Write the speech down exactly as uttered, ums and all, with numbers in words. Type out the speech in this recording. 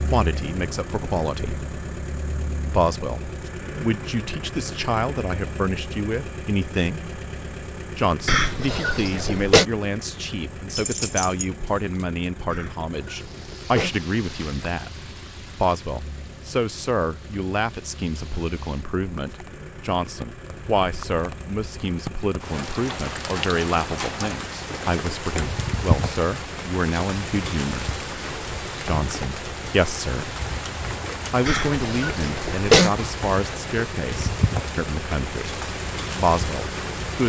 quantity makes up for quality. Boswell. Would you teach this child that I have furnished you with anything? Johnson. But if you please, you may let your lands cheap, and so get the value part in money and part in homage. I should agree with you in that. Boswell. So, sir, you laugh at schemes of political improvement. Johnson. Why, sir, most schemes of political improvement are very laughable things. I whispered him, well, sir, you are now in good humor. Johnson. Yes, sir. I was going to leave him, and had got as far as the staircase, in the country. Boswell.